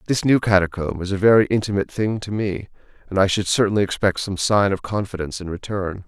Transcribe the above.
This new catacomb is a very intimate thing to me, and I should certainly expect some sign of confidence in return.